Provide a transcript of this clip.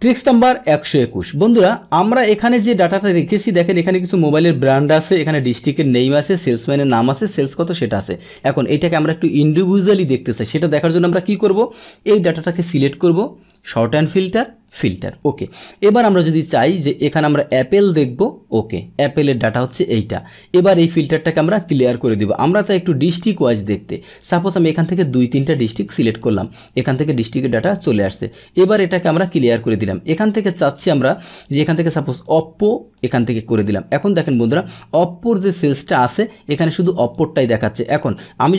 Tricks number 121 বন্ধুরা আমরা এখানে যে ডাটাটা রেখেছি দেখেন এখানে কিছু মোবাইলের ব্র্যান্ড আছে, এখানে ডিস্ট্রিক্টের নেম আছে, সেলসম্যানের নাম আছে, সেলস কত সেটা আছে। এখন এটাকে আমরা একটু ইন্ডিভিজুয়ালি দেখতে চাই, সেটা দেখার জন্য আমরা কি করব, এই ডাটাটাকে সিলেক্ট করব, শর্ট অ্যান্ড ফিল্টার ওকে। এবার আমরা যদি চাই যে এখানে আমরা অ্যাপেল দেখব, ওকে অ্যাপেলের ডাটা হচ্ছে এইটা। এবার এই ফিল্টারটাকে আমরা ক্লিয়ার করে দেব। আমরা চাই একটু ডিস্ট্রিক্ট ওয়াইজ দেখতে, সাপোজ আমি এখান থেকে 2-3টা ডিস্ট্রিক্ট সিলেক্ট করলাম, এখান থেকে ডিস্ট্রিক্টের ডাটা চলে আসছে। এবার এটাকে আমরা ক্লিয়ার করে দিলাম। এখান থেকে চাচ্ছি আমরা যে এখান থেকে সাপোজ অপ্পো এখান থেকে করে দিলাম। এখন দেখেন বন্ধুরা অপ্পোর যে সেলসটা আছে এখানে শুধু অপ্পোরটাই দেখাচ্ছে। এখন আমি